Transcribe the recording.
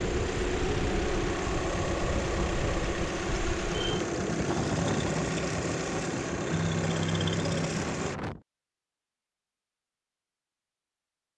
(no speech)